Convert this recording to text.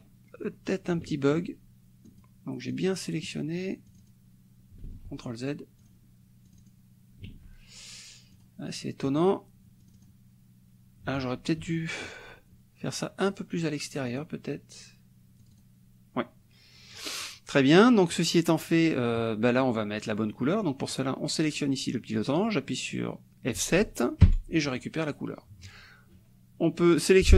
peut-être un petit bug. Donc j'ai bien sélectionné. CTRL Z. Ah, c'est étonnant. Ah, j'aurais peut-être dû faire ça un peu plus à l'extérieur, peut-être. Ouais. Très bien. Donc ceci étant fait, là on va mettre la bonne couleur. Donc pour cela, on sélectionne ici le pilotant. J'appuie sur F7 et je récupère la couleur. On peut sélectionner